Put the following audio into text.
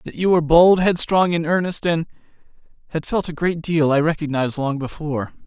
That you were bold, headstrong, and earnest, and had felt a great deal I recognized long before.